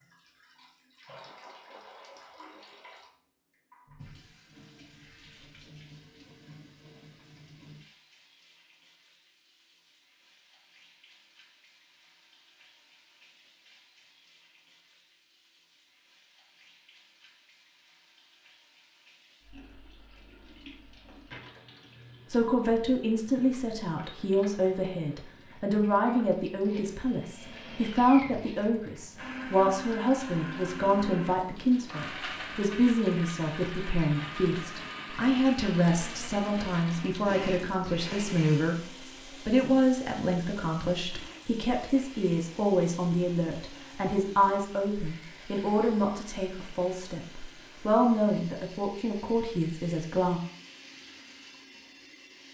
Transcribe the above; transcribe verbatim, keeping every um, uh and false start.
So Corvetto instantly set out heels over head, and arriving at the ogre's palace, he found that the ogress, whilst her husband was gone to invite the kinsfolk, was busying herself with preparing the feast. I had to rest several times before I could accomplish this maneuver, but it was at length accomplished. He kept his ears always on the alert, and his eyes open, in order not to take a false step, well knowing that the fortune of courtiers is as glass.